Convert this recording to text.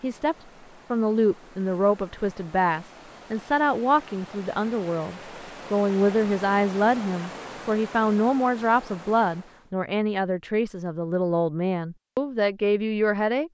He stepped from the loop in the rope of twisted bass, and set out walking through the underworld, going whither his eyes led him, for he found no more drops of blood, nor any other traces of the little old man. "That gave you your headache?"